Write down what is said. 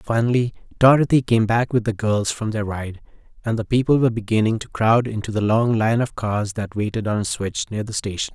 Finally, Dorothy came back with the girls from their ride, and the people were beginning to crowd into the long line of cars that waited on a switch near the station.